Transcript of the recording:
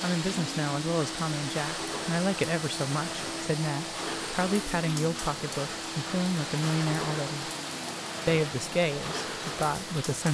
I'm in business now as well as Tommy and Jack, and I like it ever so much, said Matt, proudly patting the old pocketbook and feeling like a millionaire already. Bay of Biscay is, he thought, with a sense